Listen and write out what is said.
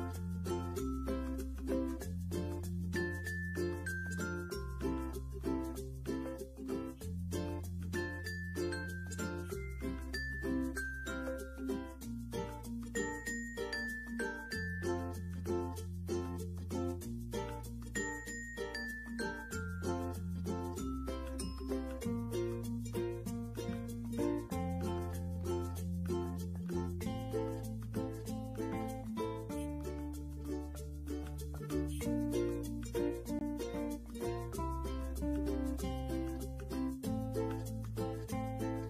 (no speech)